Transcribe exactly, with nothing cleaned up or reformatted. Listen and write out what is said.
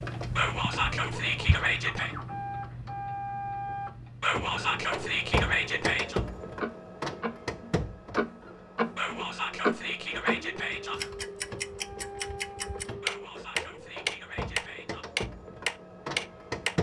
Where was I go for the gigabated page? Where was I go for the gigabated page? Where was I go for the gigabated page? Where was I go for the gigabated page?